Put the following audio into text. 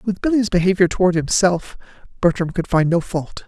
With Billy's behavior toward himself, Bertram could find no fault.